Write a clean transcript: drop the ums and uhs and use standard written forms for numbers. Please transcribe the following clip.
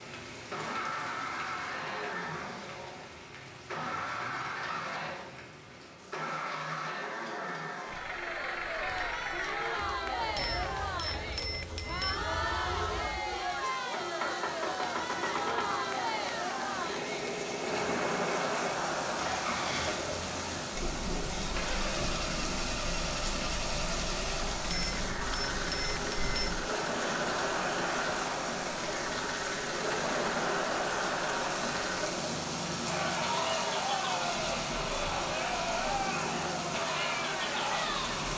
(no speech)